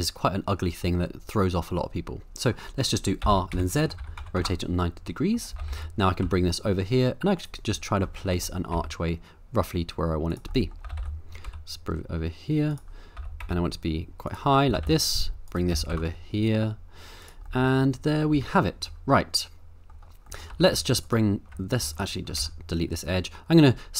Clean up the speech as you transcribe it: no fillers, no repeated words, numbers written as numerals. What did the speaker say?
is quite an ugly thing that throws off a lot of people. So let's just do R and then Z, rotate it on 90 degrees. Now I can bring this over here and I can just try to place an archway roughly to where I want it to be. Let's bring it over here, and I want it to be quite high like this. Bring this over here, and there we have it. Right. Let's just bring this, actually just delete this edge. I'm going to